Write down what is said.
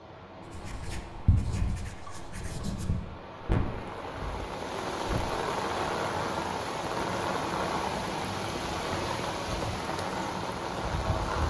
(no speech)